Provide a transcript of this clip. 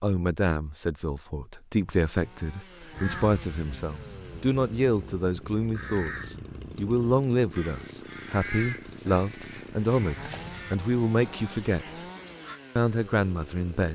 "Oh, madame," said Villefort, deeply affected, in spite of himself, "do not yield to those gloomy thoughts. You will long live with us, happy, loved, and honored, and we will make you forget." She found her grandmother in bed.